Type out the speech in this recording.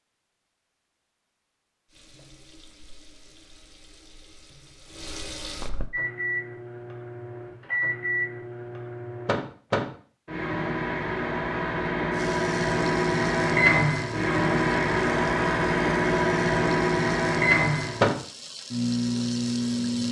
(no speech)